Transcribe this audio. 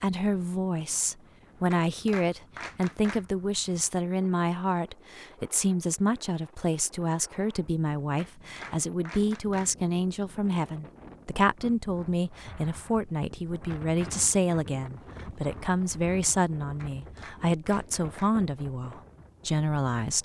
And her voice, when I hear it and think of the wishes that are in my heart, it seems as much out of place to ask her to be my wife as it would be to ask an angel from heaven. The captain told me in a fortnight he would be ready to sail again, but it comes very sudden on me. I had got so fond of you all. Generalized.